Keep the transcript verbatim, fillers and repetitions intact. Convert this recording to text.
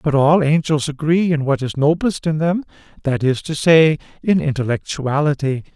But all angels agree in what is noblest in them, that is to say, in intellectuality.